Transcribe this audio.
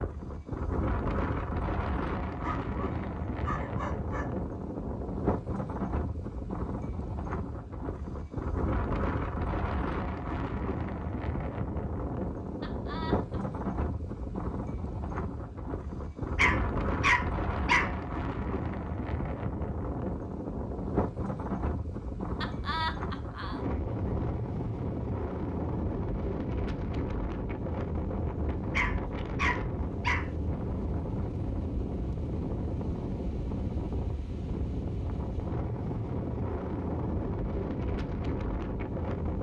(no speech)